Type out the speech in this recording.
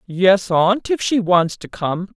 Yes, Aunt, if she wants to come.